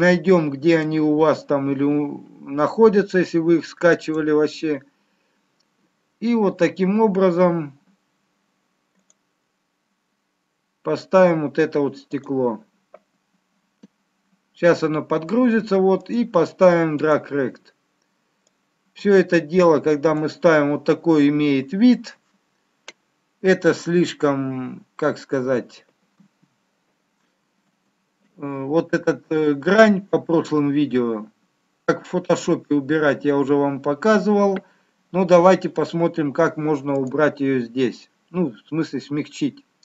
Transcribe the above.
найдем, где они у вас там или находятся, если вы их скачивали вообще. И вот таким образом поставим вот это вот стекло. Сейчас оно подгрузится, вот, и поставим Drag Rect. Все это дело, когда мы ставим, вот такой имеет вид. Это слишком, как сказать, вот этот грань по прошлым видео, как в фотошопе убирать, я уже вам показывал. Но давайте посмотрим, как можно убрать ее здесь. Ну, в смысле смягчить.